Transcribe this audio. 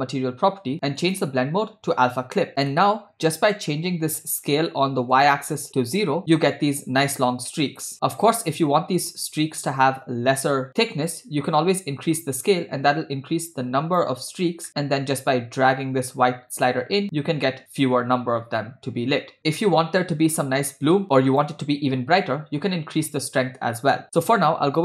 material property and change the blend mode to alpha clip. And now just by changing this scale on the y-axis to 0, you get these nice long streaks. Of course, if you want these streaks to have lesser thickness, you can always increase the scale, and that'll increase the number of streaks, and then just by dragging this white slider in, you can get fewer number of them to be lit. If you want there to be some nice bloom, or you want it to be even brighter, you can increase the strength as well. So for now, I'll go